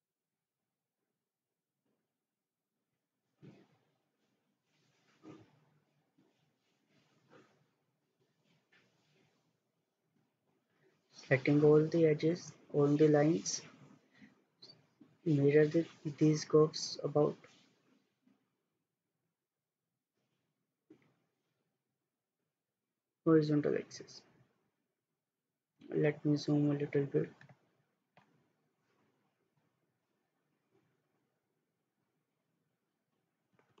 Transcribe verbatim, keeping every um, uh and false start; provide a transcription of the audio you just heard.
Selecting all the edges on the lines, mirror the, these curves about. Horizontal axis. Let me zoom a little bit.